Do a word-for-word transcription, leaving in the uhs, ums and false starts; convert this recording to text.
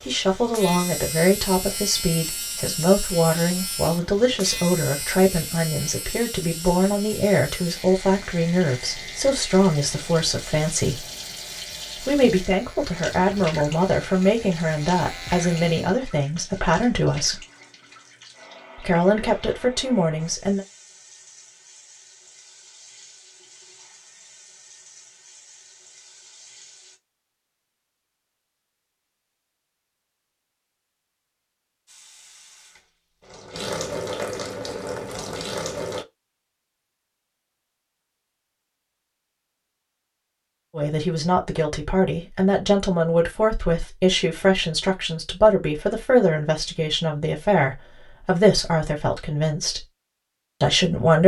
He shuffled along at the very top of his speed, his mouth watering, while the delicious odor of tripe and onions appeared to be borne on the air to his olfactory nerves. So strong is the force of fancy. We may be thankful to her admirable mother for making her in that, as in many other things, a pattern to us. Caroline kept it for two mornings, and way that he was not the guilty party, and that gentleman would forthwith issue fresh instructions to Butterby for the further investigation of the affair. Of this Arthur felt convinced. I shouldn't wonder